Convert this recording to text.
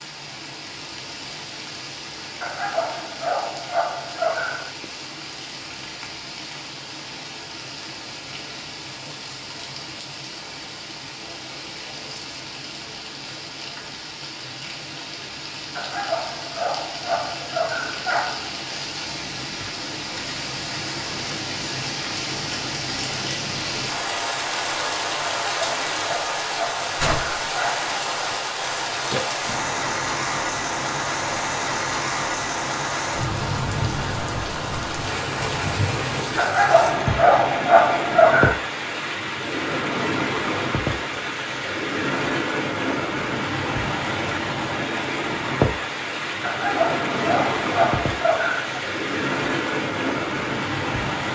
(no speech)